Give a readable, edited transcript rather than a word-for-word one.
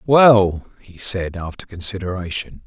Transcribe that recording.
"Well," he said after consideration,